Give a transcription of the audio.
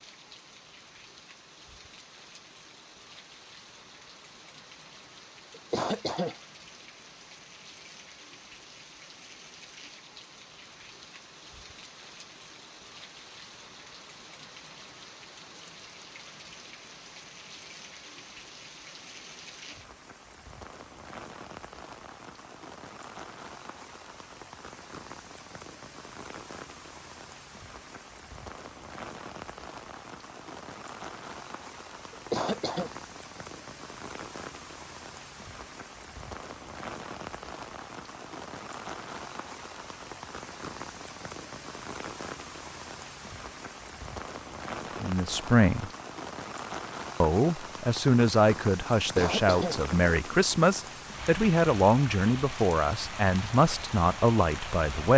In the spring. Oh, as soon as I could hush their shouts of Merry Christmas, that we had a long journey before us, and must not alight by the way.